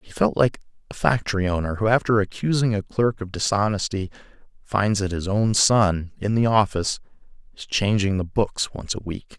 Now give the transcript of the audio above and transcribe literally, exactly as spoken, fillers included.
He felt like a factory owner who, after accusing a clerk of dishonesty, finds that his own son in the office is changing the books once a week.